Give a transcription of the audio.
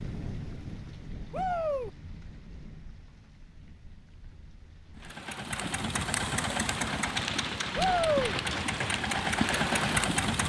Woo!